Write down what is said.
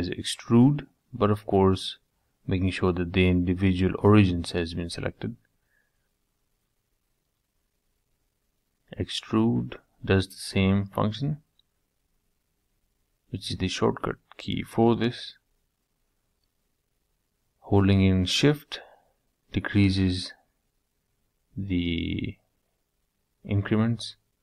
is extrude, but of course making sure that the individual origins has been selected. Extrude does the same function, which is the shortcut key for this. Holding in shift decreases the increments,